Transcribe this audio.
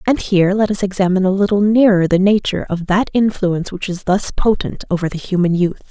And here let us examine a little nearer the nature of that influence which is thus potent over the human youth.